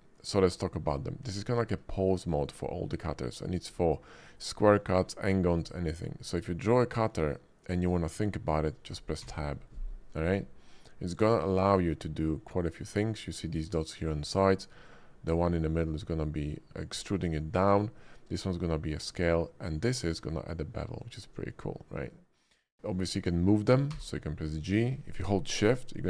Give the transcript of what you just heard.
So let's talk about them. This is kind of like a pose mode for all the cutters, and it's for square cuts, angles, anything. So if you draw a cutter and you want to think about it, just press tab. All right, it's going to allow you to do quite a few things. You see these dots here on the sides. The one in the middle is going to be extruding it down. This one's going to be a scale, and this is going to add a bevel, which is pretty cool, right? Obviously you can move them, so you can press G. If you hold shift, you're